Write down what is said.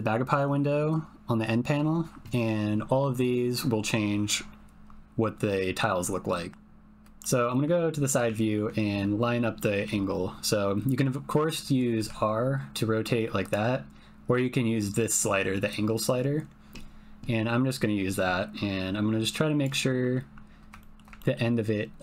BaggerPie window on the end panel, and all of these will change what the tiles look like. So I'm going to go to the side view and line up the angle. So you can of course use R to rotate like that, or you can use this slider, the angle slider. And I'm just going to use that, and I'm going to just try to make sure the end of it